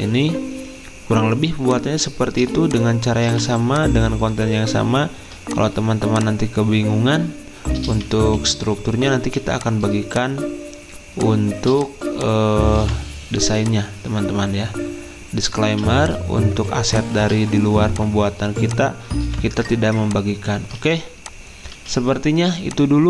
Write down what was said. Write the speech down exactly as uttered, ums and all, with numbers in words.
Ini kurang lebih buatnya seperti itu dengan cara yang sama, dengan konten yang sama. Kalau teman-teman nanti kebingungan untuk strukturnya, nanti kita akan bagikan untuk uh, desainnya teman-teman ya. Disclaimer, untuk aset dari di luar pembuatan kita kita tidak membagikan. Oke, sepertinya itu dulu.